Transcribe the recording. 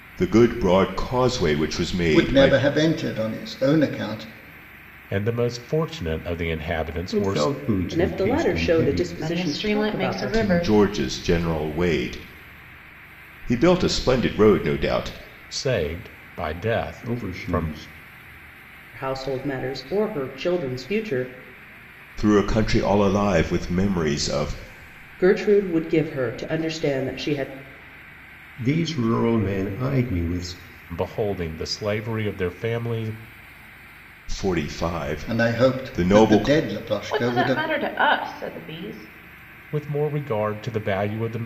The good broad causeway which was made would never have entered on his own account. And the most fortunate of the inhabitants were... And if the latter showed a disposition to streamlet makes a river. King George's General Wade. He built a splendid road, no doubt. Saved by death from household matters or her children's future. Through a country all alive with memories of... Gertrude would give her to understand that she had... These rural men eyed me with... Beholding the slavery of their family... 45. And I hoped the noble... What does that matter to us, said the bees. With more regard to the value of the